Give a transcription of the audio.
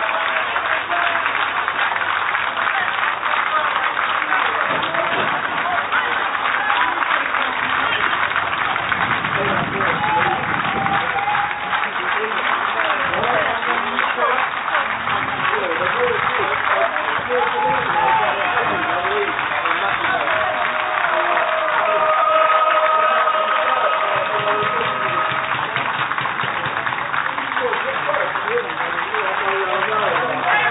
(no speech)